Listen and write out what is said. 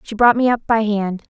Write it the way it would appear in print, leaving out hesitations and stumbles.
She brought me up by hand.